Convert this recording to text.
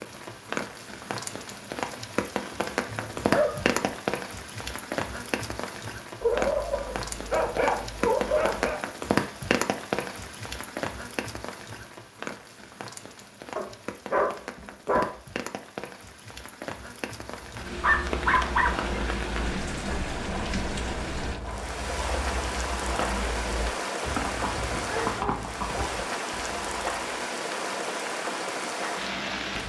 (no speech)